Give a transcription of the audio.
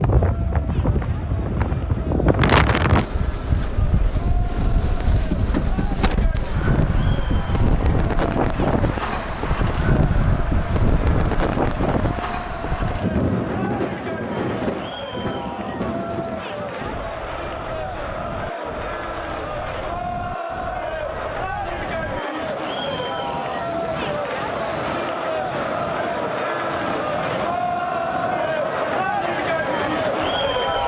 (no speech)